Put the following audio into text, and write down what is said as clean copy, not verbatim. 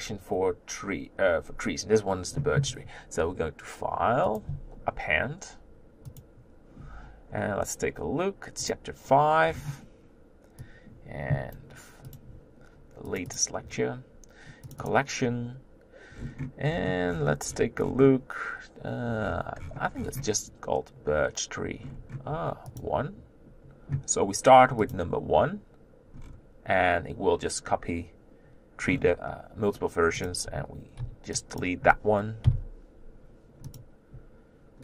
for trees, and this one is the birch tree. So we're going to File, Append, and let's take a look. It's chapter 5, and the latest lecture, collection, and let's take a look. I think it's just called birch tree. 1. So we start with number 1, and it will just copy multiple versions, and we just delete that one.